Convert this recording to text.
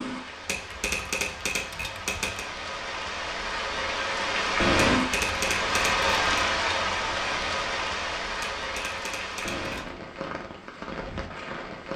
(no speech)